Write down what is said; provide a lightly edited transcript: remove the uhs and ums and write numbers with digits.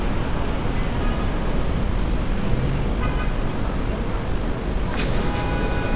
(no speech)